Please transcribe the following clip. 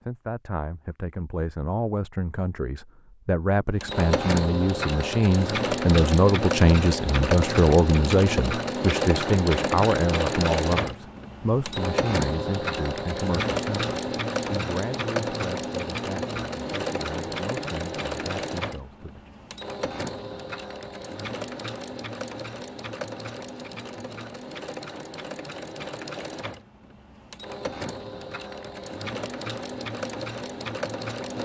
since that time have taken place in all Western countries, that rapid expansion in the use of machines and those notable changes in industrial organization which distinguish our era from all others. Most of the machinery is introduced in commercial centers and gradually spreads to other factories, most things are adapting themselves to the